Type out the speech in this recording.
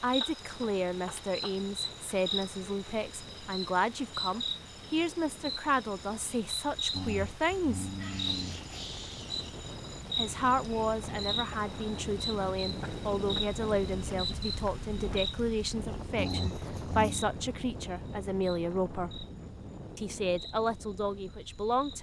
"I declare, Mr. Ames," said Mrs. Lupex, "I'm glad you've come. Here's Mr. Cradle does say such queer things." His heart was and ever had been true to Lillian, although he had allowed himself to be talked into declarations of affection by such a creature as Amelia Roper. He said a little doggy which belonged to